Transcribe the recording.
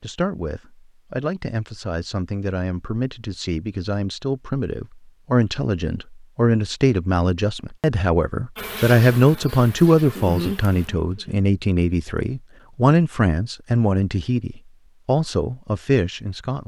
To start with, I'd like to emphasize something that I am permitted to see because I am still primitive, or intelligent, or in a state of maladjustment. Add, however, that I have notes upon 2 other falls of tiny toads in 1883, one in France and one in Tahiti, also a fish in Scotland.